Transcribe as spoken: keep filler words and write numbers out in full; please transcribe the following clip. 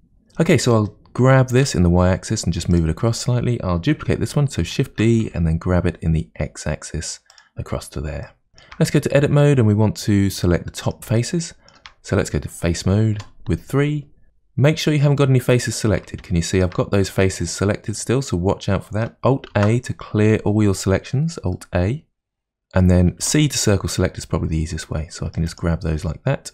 Okay, so I'll grab this in the y-axis and just move it across slightly. I'll duplicate this one, so Shift D, and then grab it in the x-axis across to there. Let's go to edit mode, and we want to select the top faces. So let's go to face mode with three. Make sure you haven't got any faces selected. Can you see I've got those faces selected still, so watch out for that. Alt A to clear all your selections, Alt A. And then C to circle select is probably the easiest way. So I can just grab those like that.